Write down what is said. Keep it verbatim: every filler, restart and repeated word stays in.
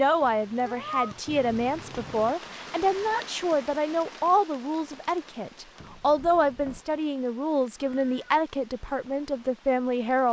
know I have never had tea at a manse before, and I'm not sure that I know all the rules of etiquette, although I've been studying the rules given in the etiquette department of the Family Herald.